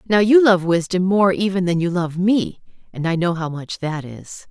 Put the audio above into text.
Now you love wisdom more even than you love me, and I know how much that is.